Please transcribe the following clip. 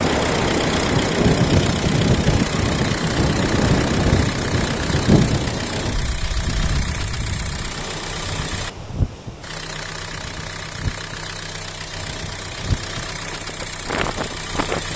(no speech)